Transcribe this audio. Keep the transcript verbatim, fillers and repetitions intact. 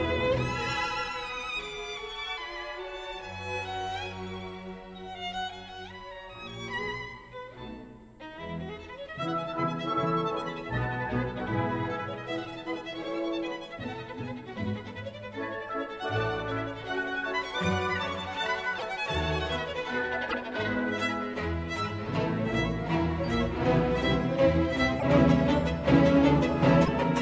(no speech)